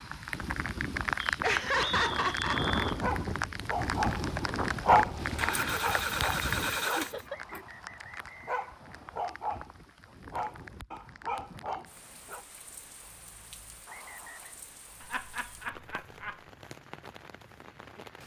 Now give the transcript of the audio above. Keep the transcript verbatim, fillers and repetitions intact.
(no speech)